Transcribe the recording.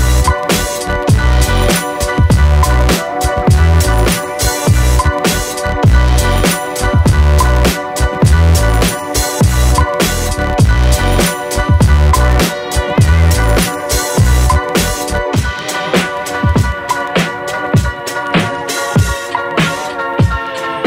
(no speech)